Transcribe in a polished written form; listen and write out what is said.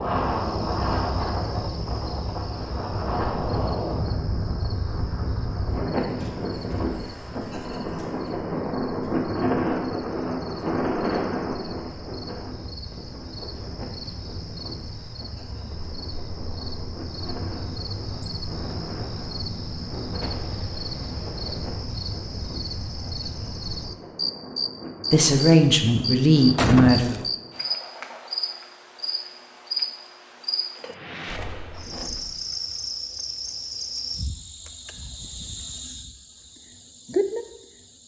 This arrangement relieved the murderer.